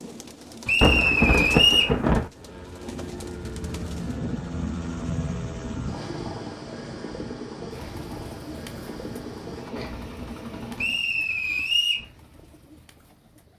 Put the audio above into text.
(no speech)